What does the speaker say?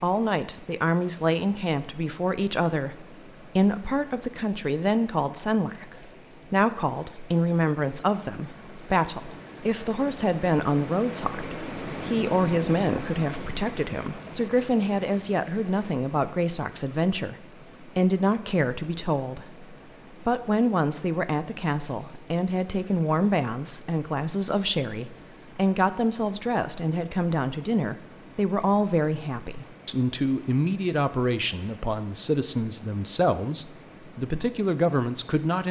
All night the armies lay encamped before each other in a part of the country then called Senlac, now called, in remembrance of them, Battle. If the horse had been on the roadside, he or his men could have protected him. Sir Griffin had as yet heard nothing about Greystock's adventure, and did not care to be told. But when once they were at the castle, and had taken warm baths and glasses of sherry, and got themselves dressed and had come down to dinner, they were all very happy. Into immediate operation upon the citizens themselves, the particular governments could not